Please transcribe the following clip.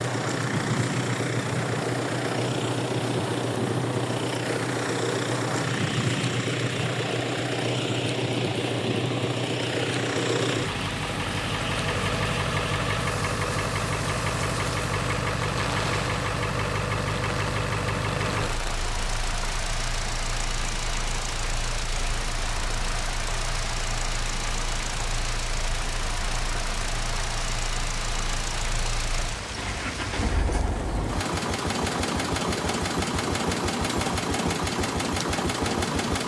(no speech)